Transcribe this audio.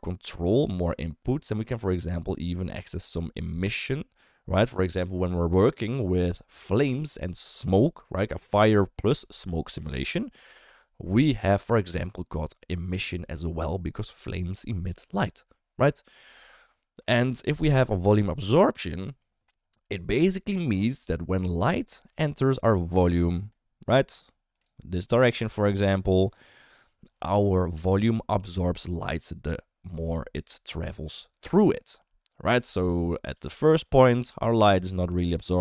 control more inputs, and we can, for example, even access some emission, right? For example, when we're working with flames and smoke, right? A fire plus smoke simulation, we have, for example, got emission as well, because flames emit light, right? And if we have a volume absorption, it basically means that when light enters our volume, right, this direction, for example, our volume absorbs light the more it travels through it, right? So at the first point, our light is not really absorbed.